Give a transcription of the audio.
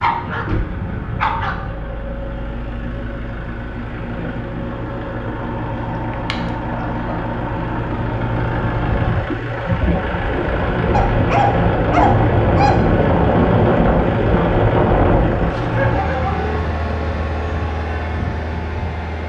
(no speech)